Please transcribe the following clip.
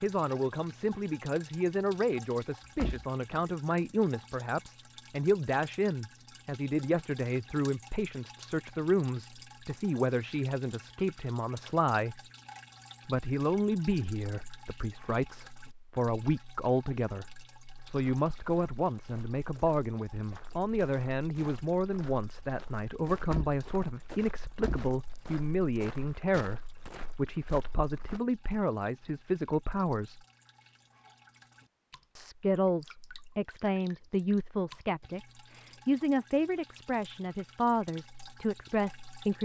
His honor will come simply because he is in a rage or suspicious on account of my illness perhaps, and he'll dash in, as he did yesterday, through impatience to search the rooms, to see whether she hasn't escaped him on the sly. But he'll only be here, the priest writes, for a week altogether, so you must go at once and make a bargain with him. On the other hand, he was more than once that night overcome by a sort of inexplicable, humiliating terror, which he felt positively paralyzed his physical powers. "Skittles!" exclaimed the youthful skeptic, using a favorite expression of his father's to express incredulity.